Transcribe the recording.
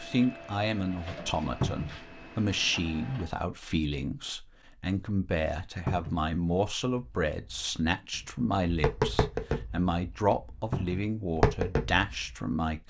think I am an automaton, a machine without feelings, and can bear to have my morsel of bread snatched from my lips, and my drop of living water dashed from my